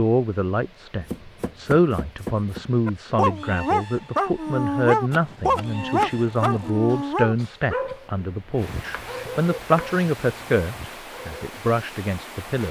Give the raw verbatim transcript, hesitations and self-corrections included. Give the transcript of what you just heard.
door with a light step, so light upon the smooth solid gravel that the footman heard nothing until she was on the broad stone step under the porch, when the fluttering of her skirt, as it brushed against the pillar